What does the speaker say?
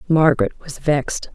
Margaret was vexed.